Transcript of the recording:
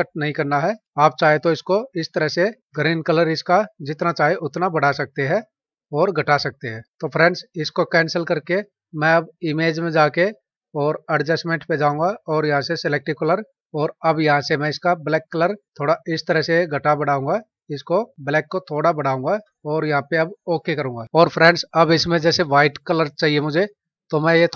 नहीं करना है। आप चाहे तो इसको इस तरह से ग्रीन कलर इसका जितना चाहे उतना बढ़ा सकते हैं और घटा सकते हैं। तो फ्रेंड्स इसको कैंसिल करके मैं अब इमेज में जाके और एडजस्टमेंट पे जाऊंगा और यहाँ से सिलेक्टिव कलर, और अब यहाँ से मैं इसका ब्लैक कलर थोड़ा इस तरह से घटा बढ़ाऊंगा, इसको ब्लैक को थोड़ा बढ़ाऊंगा और यहाँ पे अब ओके करूंगा। और फ्रेंड्स अब इसमें जैसे व्हाइट कलर चाहिए मुझे, तो मैं ये